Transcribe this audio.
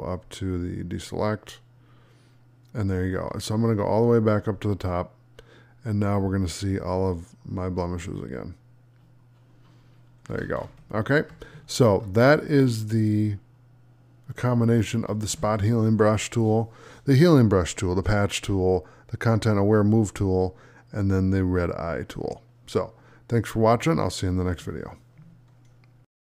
up to the deselect. And there you go. So I'm going to go all the way back up to the top. And now we're going to see all of my blemishes again. There you go. Okay. So that is the combination of the spot healing brush tool, the healing brush tool, the patch tool, the content aware move tool, and then the red eye tool. So thanks for watching. I'll see you in the next video.